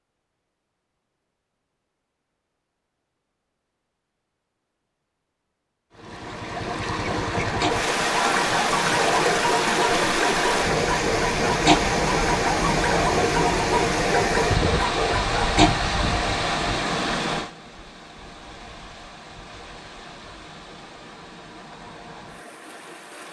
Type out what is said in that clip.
(no speech)